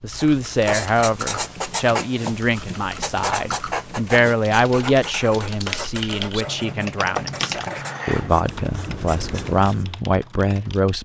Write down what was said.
The soothsayer, however, shall eat and drink at my side, and verily I will yet show him a sea in which he can drown himself. Poured vodka, a flask of rum, white bread, roast